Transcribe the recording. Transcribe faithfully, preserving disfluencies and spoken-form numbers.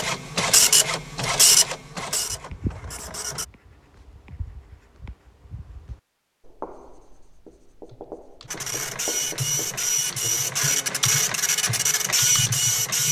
(no speech)